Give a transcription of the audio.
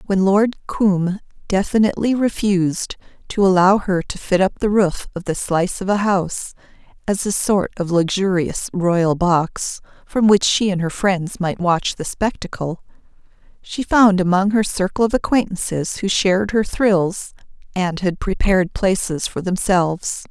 When Lord Coombe definitely refused to allow her to fit up the roof of the slice of a house as a sort of luxurious royal box from which she and her friends might watch the spectacle, she found among her circle of acquaintances who shared her thrills and had prepared places for themselves.